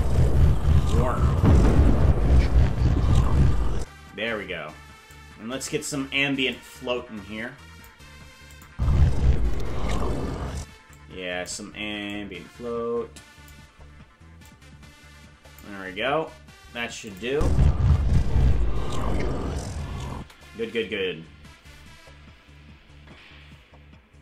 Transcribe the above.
There we go. And let's get some ambient float in here. Yeah, some ambient float. There we go. That should do. Good, good, good.